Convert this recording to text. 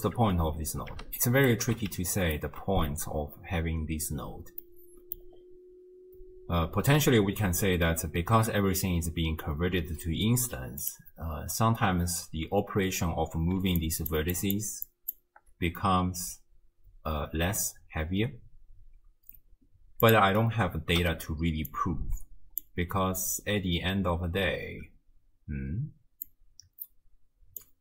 the point of this node? It's very tricky to say the point of having this node. Potentially we can say that because everything is being converted to instance, sometimes the operation of moving these vertices becomes less heavier. But I don't have data to really prove, because at the end of the day,